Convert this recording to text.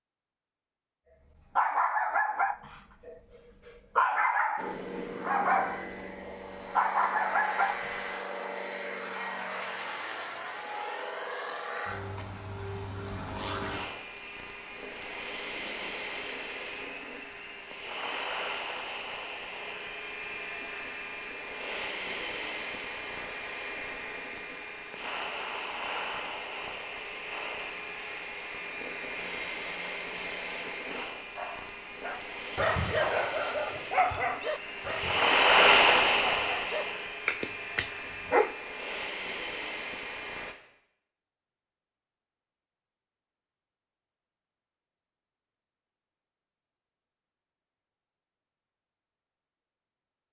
(no speech)